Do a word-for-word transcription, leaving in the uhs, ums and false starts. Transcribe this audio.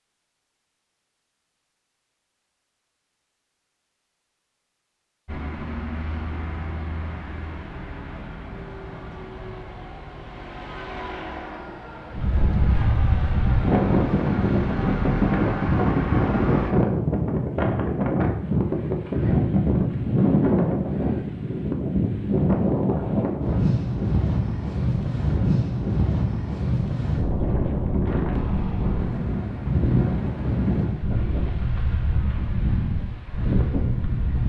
(no speech)